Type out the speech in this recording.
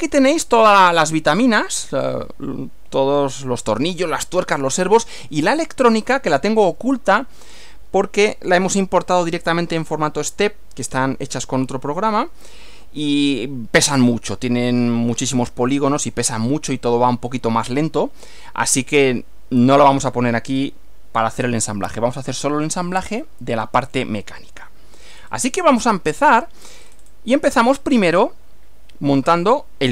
Aquí tenéis todas las vitaminas, todos los tornillos, las tuercas, los servos y la electrónica, que la tengo oculta porque la hemos importado directamente en formato STEP, que están hechas con otro programa, y pesan mucho, tienen muchísimos polígonos y pesan mucho y todo va un poquito más lento, así que no la vamos a poner aquí para hacer el ensamblaje, vamos a hacer solo el ensamblaje de la parte mecánica. Así que vamos a empezar, y empezamos primero montando el